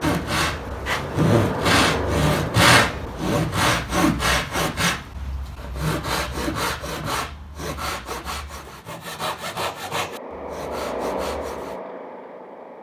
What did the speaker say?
(no speech)